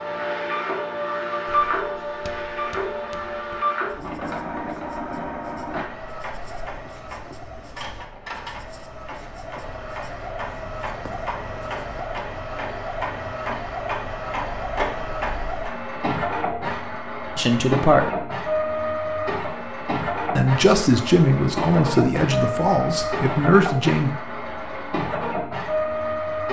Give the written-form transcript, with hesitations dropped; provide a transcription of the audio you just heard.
To depart. And just as Jimmy was almost to the edge of the falls, if Nurse Jane